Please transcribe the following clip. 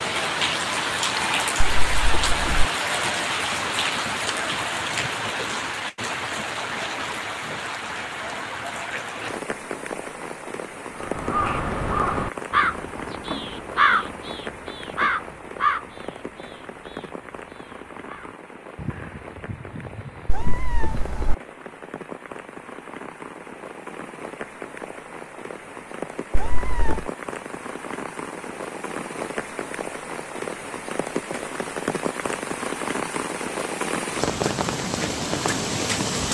(no speech)